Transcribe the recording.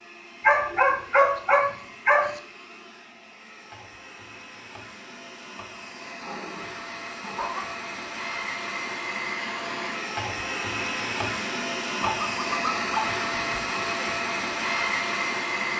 (no speech)